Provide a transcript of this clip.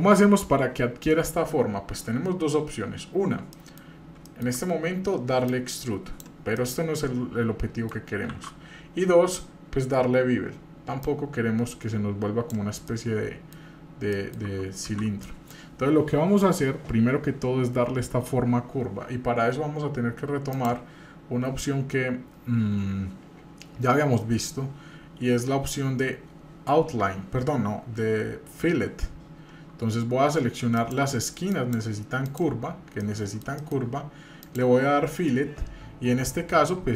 ¿Cómo hacemos para que adquiera esta forma? Pues tenemos dos opciones. Una, en este momento darle extrude, pero esto no es el objetivo que queremos. Y dos, pues darle bevel. Tampoco queremos que se nos vuelva como una especie de cilindro. Entonces lo que vamos a hacer primero que todo es darle esta forma curva, y para eso vamos a tener que retomar una opción que ya habíamos visto, y es la opción de outline, perdón, no, de fillet. Entonces voy a seleccionar las esquinas necesitan curva, le voy a dar fillet, y en este caso pues